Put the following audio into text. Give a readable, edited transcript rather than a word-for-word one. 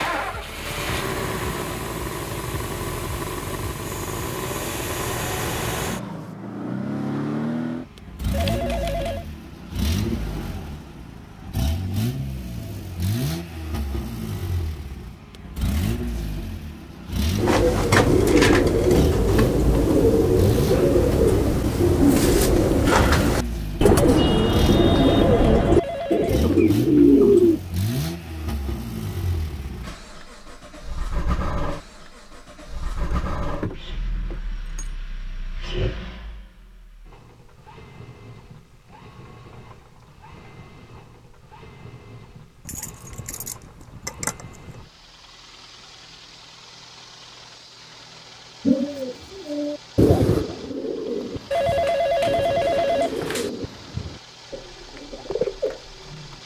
(no speech)